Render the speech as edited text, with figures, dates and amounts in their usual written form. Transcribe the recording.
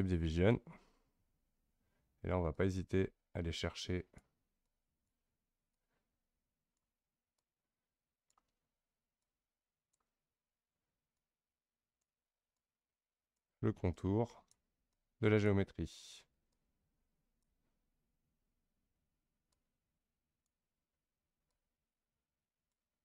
Subdivision. Et là, on va pas hésiter à aller chercher le contour de la géométrie.